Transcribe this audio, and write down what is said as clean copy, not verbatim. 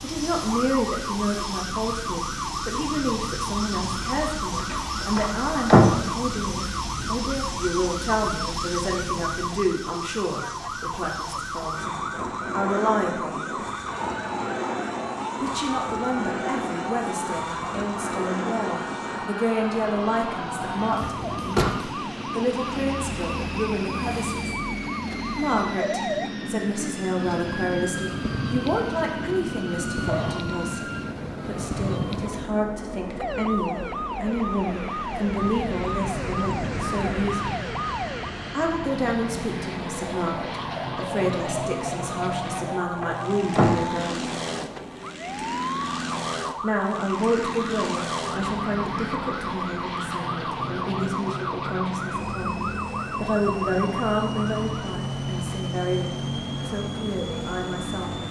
It is not merely that he knows of my falsehood, but he believes that someone else cares for me, and that I... Oh dear. You will tell me if there is anything I can do, I'm sure, replied Mr. Thornton. I rely upon you. Did she not remember every weather-stained old stone wall, the grey and yellow lichens that marked it, the little cranesbill that grew in the crevices? Margaret, said Mrs. Hale rather querulously, you won't like anything Mr. Thornton does. But still, it is hard to think that any woman, can believe all this so easily. I will go down and speak to her, said Margaret, afraid lest Dixon's harshness of manner might wound her down. Now, I won't give way. I shall find it difficult to behave in the silent and in this miserable consciousness of home. But I will be very calm and very quiet, and say very little, so clearly I myself